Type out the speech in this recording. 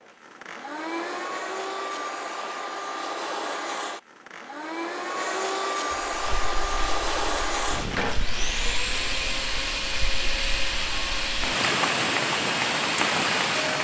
(no speech)